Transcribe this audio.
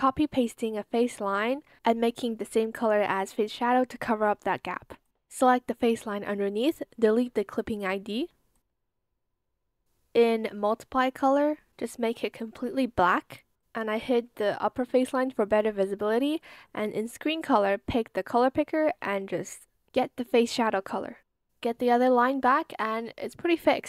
copy pasting a face line and making the same color as face shadow to cover up that gap. Select the face line underneath, delete the clipping ID. In multiply color, just make it completely black, and I hid the upper face line for better visibility, and in screen color, pick the color picker and just get the face shadow color. Get the other line back and it's pretty fixed.